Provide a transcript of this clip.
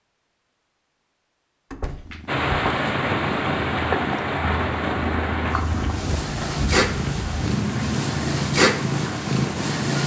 (no speech)